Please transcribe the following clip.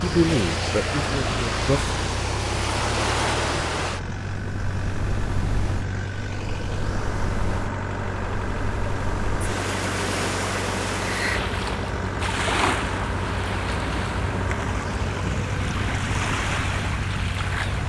He believes that it will be